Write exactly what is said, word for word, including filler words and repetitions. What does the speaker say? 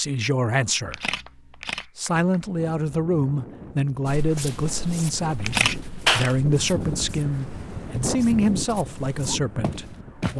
is your answer." Silently out of the room then glided the glistening savage, bearing the serpent skin, and seeming himself like a serpent,